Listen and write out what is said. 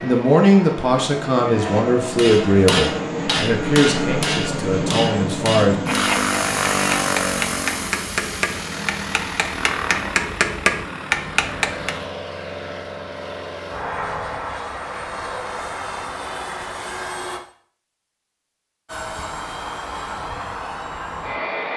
In the morning, the Pasha Khan is wonderfully agreeable, and appears anxious to atone as far as